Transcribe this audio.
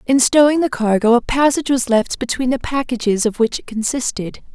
In stowing the cargo, a passage was left between the packages of which it consisted.